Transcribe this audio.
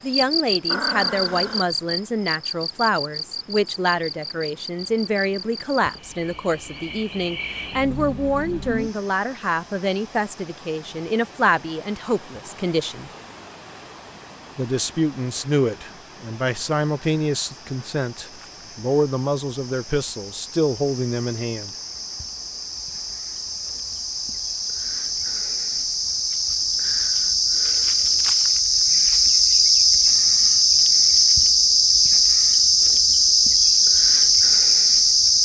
The young ladies had their white muslins and natural flowers, which latter decorations invariably collapsed in the course of the evening, and were worn during the latter half of any festive occasion in a flabby and hopeless condition. The disputants knew it, and by simultaneous consent lowered the muzzles of their pistols, still holding them in hand.